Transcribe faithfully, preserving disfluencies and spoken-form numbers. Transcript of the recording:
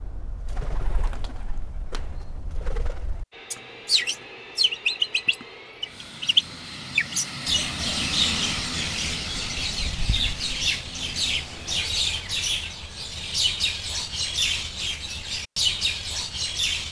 (no speech)